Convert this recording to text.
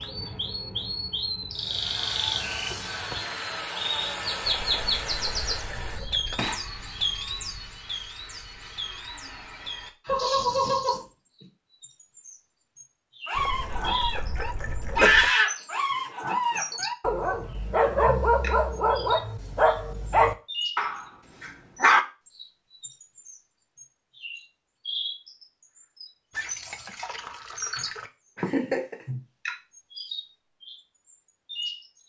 (no speech)